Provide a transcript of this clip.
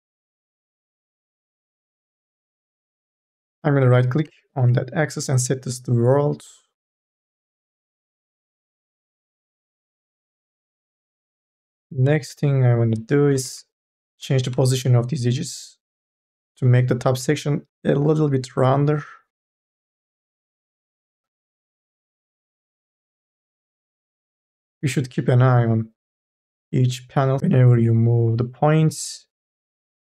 I'm going to right click on that axis and set this to world. Next thing I want to do is change the position of these edges to make the top section a little bit rounder. You should keep an eye on each panel whenever you move the points.